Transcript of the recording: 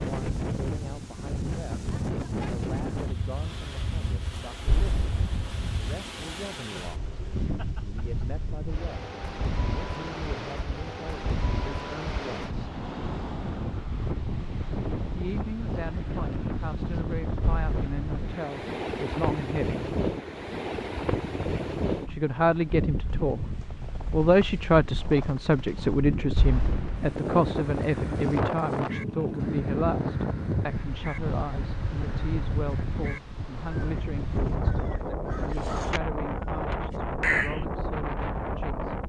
One sitting out behind the desk, and a lad with a gun from the hundred, Dr. Lively. The rest were revenue officers, whom he had met by the way, and with whom he had had the intelligence of his own place. The evening was at its height, passed in a raved by Acumen hotel, was long and heavy. She could hardly get him to talk. Although she tried to speak on subjects that would interest him, at the cost of an effort every time which she thought would be her last, Acumen shut her eyes, and the tears welled forth and hung glittering for an instant, and with the shadowing eyelashes from the rolling sword of her cheeks.